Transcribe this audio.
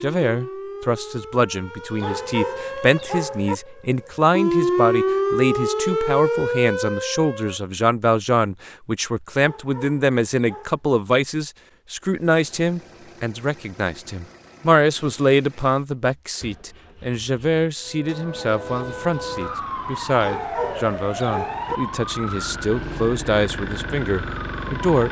Javert thrust his bludgeon between his teeth, bent his knees, inclined his body, laid his two powerful hands on the shoulders of Jean Valjean, which were clamped within them as in a couple of vices, scrutinized him, and recognized him. Marius was laid upon the back seat, and Javert seated himself on the front seat, beside Jean Valjean, touching his still closed eyes with his finger. A door